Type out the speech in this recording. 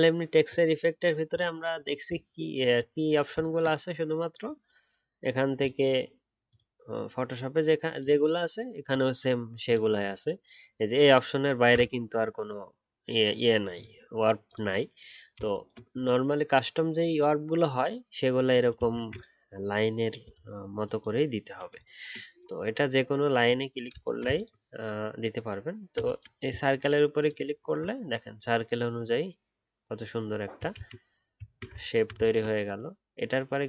এমনি টেক্সচার ইফেক্টের ভিতরে আমরা দেখছি কি অপশনগুলো আছে, শুধুমাত্র এখান থেকে ফটোশপে যেগুলো আছে এখানেও সেম সেগুলাই আছে। এই যে এই অপশনের বাইরে কিন্তু আর কোনো নাই, ওয়ার্প নাই। তো নর্মালি কাস্টম যেই ওয়ার্পগুলো হয় সেগুলো এরকম লাইনের মতো করেই দিতে হবে। তো এটা যে কোনো লাইনে ক্লিক করলেই দিতে পারবেন। তো এই সার্কেলের উপরে ক্লিক করলে দেখেন সার্কেল অনুযায়ী কত সুন্দর একটা শেপ তৈরি হয়ে গেল। এটার পরে